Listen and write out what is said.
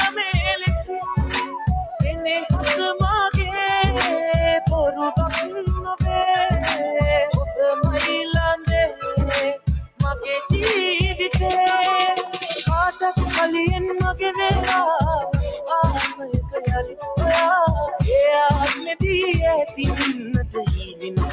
(no speech)